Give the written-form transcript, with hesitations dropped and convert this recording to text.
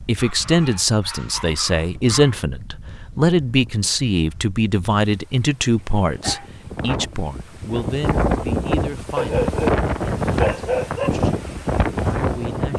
If extended substance, they say, is infinite, let it be conceived to be divided into two parts. Each part will then be either finite or infinite.